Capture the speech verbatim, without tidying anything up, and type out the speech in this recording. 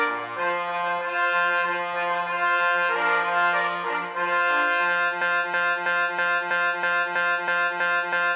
(no speech)